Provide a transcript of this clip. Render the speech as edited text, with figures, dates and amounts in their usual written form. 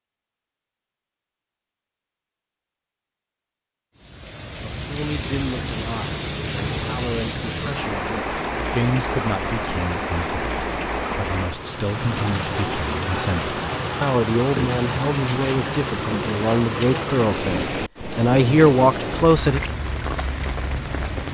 A fully dimless lie, pallor and compression of lip. Things could not be changed instantly, but he must still continue to decay and send it. Now the old man held his way with difficulty along the great thoroughfare, and I here walked close at